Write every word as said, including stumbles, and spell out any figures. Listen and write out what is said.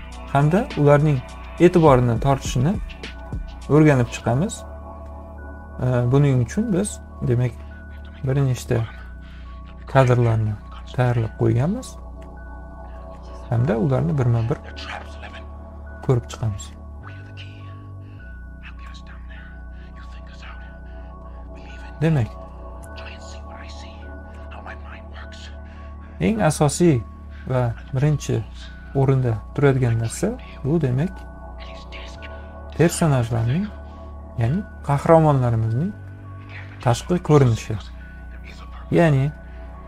hamda ularning e'tiborini tortishni o'rganib chiqamiz. Buning uchun biz demak bir nechta kadrlarni tayyorlab qo'yganmiz hamda ularni birma-bir ko'rib chiqamiz. Demak, eng asosiy va birinchi o'rinda turadigan narsa bu demak personajlarning, ya'ni qahramonlarimizning tashqi ko'rinishi. Ya'ni